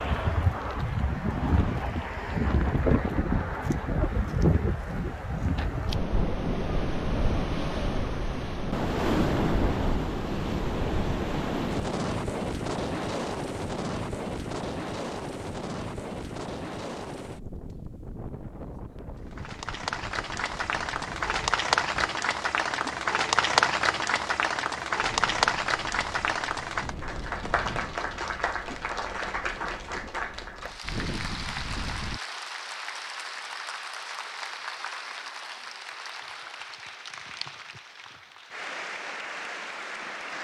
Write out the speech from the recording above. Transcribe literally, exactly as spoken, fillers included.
(no speech)